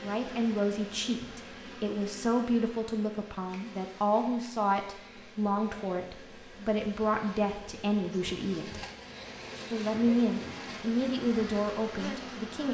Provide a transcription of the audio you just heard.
bright and rosy cheeked. It was so beautiful to look upon that all who saw it longed for it, but it brought death to any who should eat it. So let me in." Immediately the door opened. The king